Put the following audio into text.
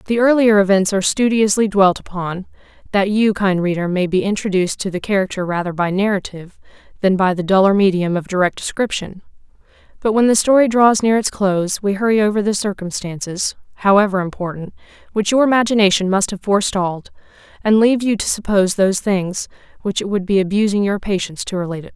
The earlier events are studiously dwelt upon, that you, kind reader, may be introduced to the character rather by narrative than by the duller medium of direct description. But when the story draws near its close, we hurry over the circumstances, however important, which your imagination must have forestalled, and leave you to suppose those things which it would be abusing your patience to relate it.